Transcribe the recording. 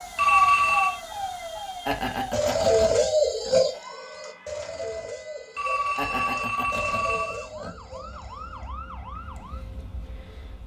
(no speech)